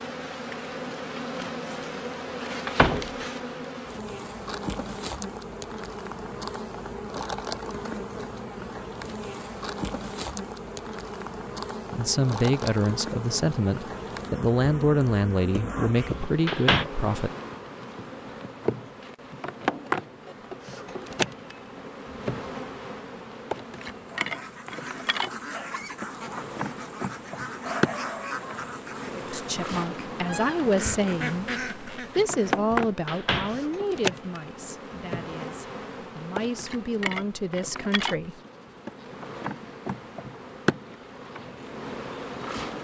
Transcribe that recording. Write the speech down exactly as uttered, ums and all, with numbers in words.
in some vague utterance of the sentiment that the landlord and landlady will make a pretty good profit. Chipmunk, as I was saying, this is all about our native mice, that is, the mice who belong to this country.